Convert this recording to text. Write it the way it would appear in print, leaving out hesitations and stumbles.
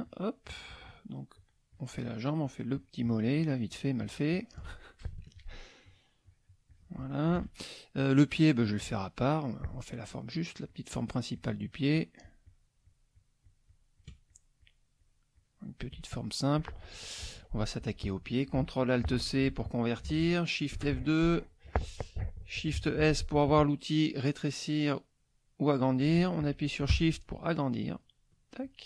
Hop, donc on fait la jambe, on fait le petit mollet, là vite fait, mal fait. Voilà. Le pied, je vais le faire à part, on fait la forme juste, la petite forme principale du pied. Une petite forme simple. On va s'attaquer au pied. CTRL-ALT-C pour convertir. Shift F2. Shift S pour avoir l'outil rétrécir ou agrandir. On appuie sur Shift pour agrandir. Tac.